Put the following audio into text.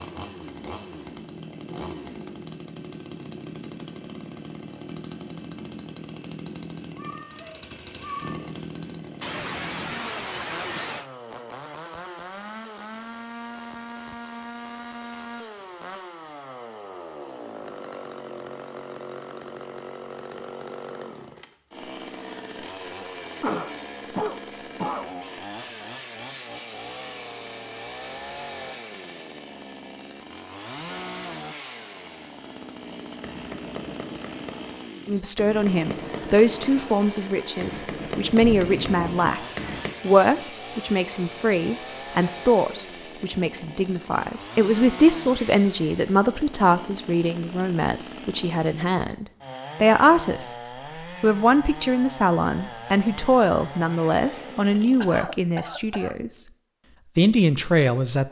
Bestowed on him those two forms of riches which many a rich man lacks: work, which makes him free, and thought, which makes him dignified. It was with this sort of energy that Mother Plutarque was reading the romance which he had in hand. They are artists, who have one picture in the salon, and who toil, none the less, on a new work in their studios. The Indian trail is at